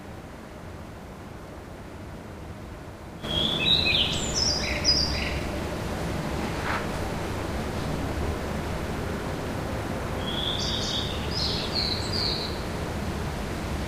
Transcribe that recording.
(no speech)